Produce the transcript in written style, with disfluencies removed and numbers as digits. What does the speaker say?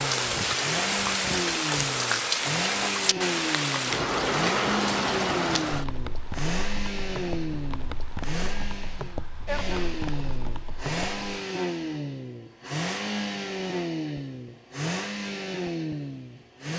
(no speech)